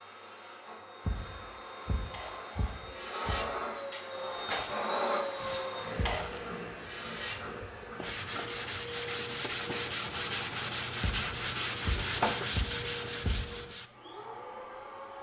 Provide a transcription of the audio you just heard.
(no speech)